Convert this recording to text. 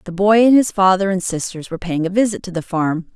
The boy and his father and sisters were paying a visit to the farm